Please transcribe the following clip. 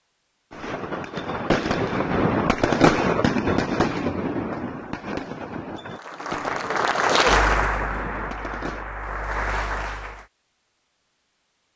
(no speech)